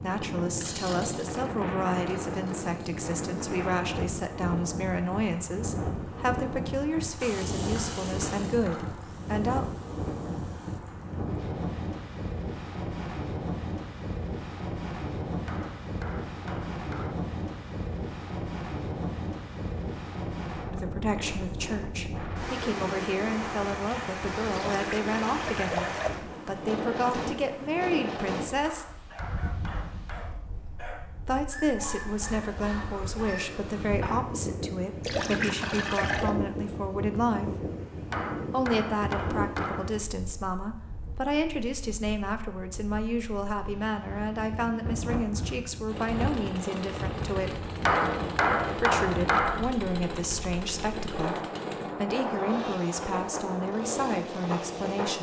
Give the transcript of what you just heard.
Naturalists tell us that several varieties of insect existence we rashly set down as mere annoyances have their peculiar spheres of usefulness and good, and out. The protection of the church. He came over here and fell in love with the girl, and they ran off together. But they forgot to get married, princess! Besides this, it was never Glencore's wish, but the very opposite to it, that he should be brought prominently forward in life. Only at that impracticable distance, Mamma, but I introduced his name afterwards in my usual happy manner, and I found that Miss Ringan's cheeks were by no means indifferent to it. Protruded, wondering at this strange spectacle, and eager inquiries passed on every side for an explanation.